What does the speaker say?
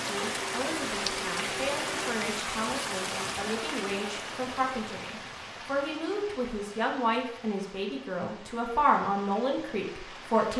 Elizabeth now failed to furnish Thomas Lincoln a living wage from carpentering, for he moved with his young wife and his baby girl to a farm on Nolan Creek, 14